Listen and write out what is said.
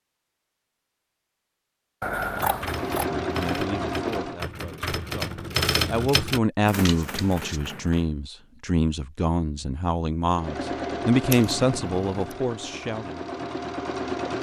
I woke through an avenue of tumultuous dreams, dreams of guns and howling mobs, and became sensible of a hoarse shouting.